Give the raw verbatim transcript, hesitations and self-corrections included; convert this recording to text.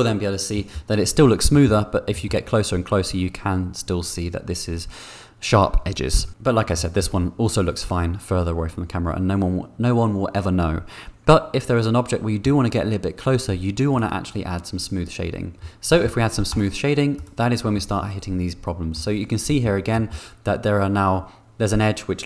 You'll then be able to see that it still looks smoother, but if you get closer and closer, you can still see that this is sharp edges. But like I said, this one also looks fine further away from the camera, and no one, no one will ever know. But if there is an object where you do want to get a little bit closer, you do want to actually add some smooth shading. So if we add some smooth shading, that is when we start hitting these problems. So you can see here again that there are now, there's an edge which